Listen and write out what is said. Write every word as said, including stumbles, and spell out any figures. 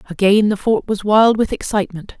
Again the fort was wild with excitement.